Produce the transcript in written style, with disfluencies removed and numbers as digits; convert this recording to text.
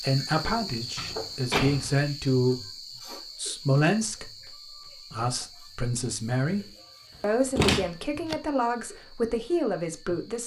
a package is being sent to Smolensk? asked Princess Mary. Rose and began kicking at the logs with the heel of his boot.